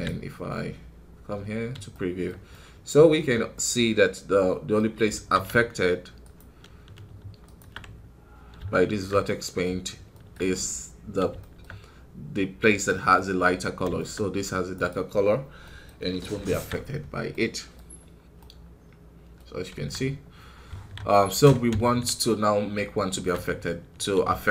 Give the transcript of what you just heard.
And if I come here to preview, so we can see that the only place affected by this vertex paint is the place that has a lighter color. So this has a darker color and it won't be affected by it. So as you can see, so we want to now make one to be affected to affect